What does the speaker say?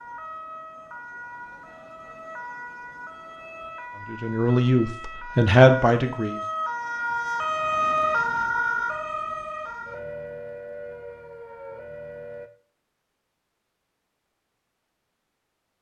In early youth, and had by degrees